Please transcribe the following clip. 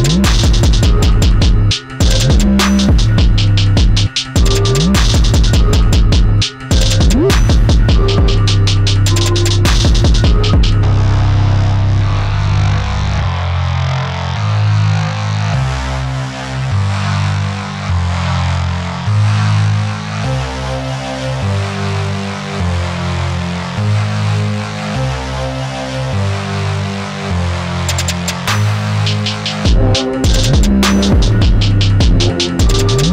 (no speech)